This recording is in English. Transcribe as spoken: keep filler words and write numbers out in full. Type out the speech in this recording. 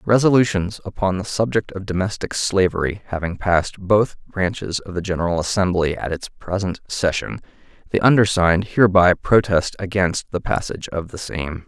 Resolutions upon the subject of domestic slavery having passed both branches of the General Assembly at its present session, the undersigned hereby protest against the passage of the same.